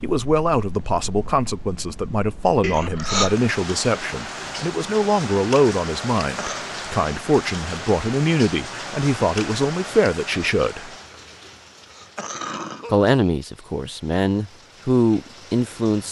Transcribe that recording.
He was well out of the possible consequences that might have fallen on him from that initial deception, and it was no longer a load on his mind. Kind fortune had brought him immunity, and he thought it was only fair that she should. Enemies, of course, men who influence